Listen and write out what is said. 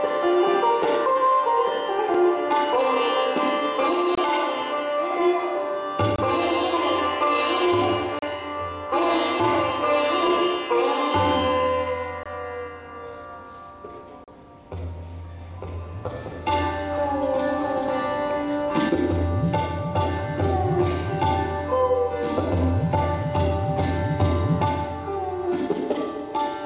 (no speech)